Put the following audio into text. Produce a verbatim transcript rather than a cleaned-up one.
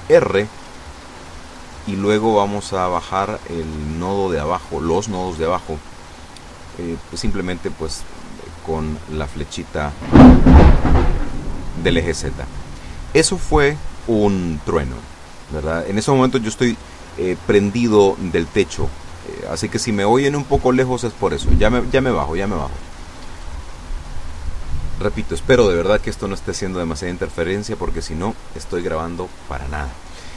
R y luego vamos a bajar el nodo de abajo, los nodos de abajo, eh, pues simplemente pues con la flechita del eje Z. Eso fue un trueno, ¿verdad? En ese momento yo estoy eh, prendido del techo, eh, así que si me oyen un poco lejos es por eso. Ya me, ya me bajo, ya me bajo. Repito, espero de verdad que esto no esté haciendo demasiada interferencia, porque si no, estoy grabando para nada.